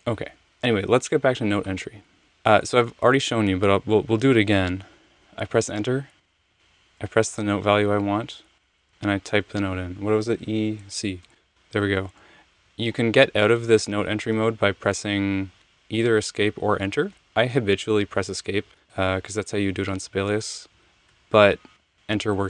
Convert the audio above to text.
Okay, anyway, let's get back to note entry. So I've already shown you, but we'll do it again. I press enter, I press the note value I want, and I type the note in. What was it? EC. There we go. You can get out of this note entry mode by pressing either escape or enter. I habitually press escape because that's how you do it on Sibelius, but enter works